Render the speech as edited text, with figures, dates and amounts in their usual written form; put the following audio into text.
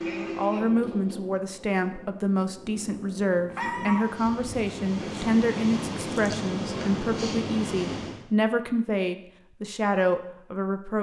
All her movements wore the stamp of the most decent reserve, and her conversation, tender in its expressions and perfectly easy, never conveyed the shadow of a reproach